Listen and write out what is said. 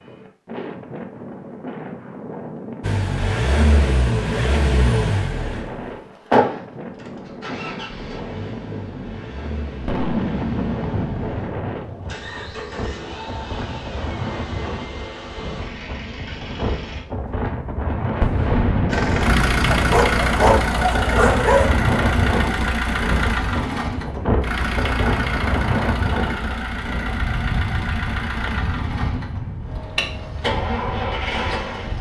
(no speech)